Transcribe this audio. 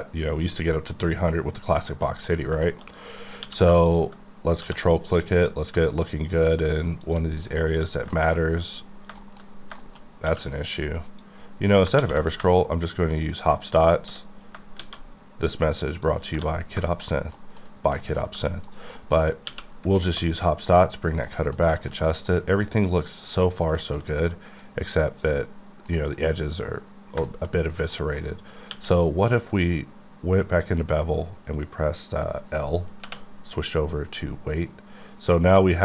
you know, we used to get up to 300 with the classic Box City, right? So let's control click it. Let's get it looking good in one of these areas that matters. That's an issue. You know, instead of Everscroll, I'm just going to use Hopstots. This message brought to you by KidOpSynth. But we'll just use Hopstots, bring that cutter back, adjust it. Everything looks so far so good, except that, you know, the edges are a bit eviscerated. So what if we went back into bevel and we pressed L, switched over to weight. So now we have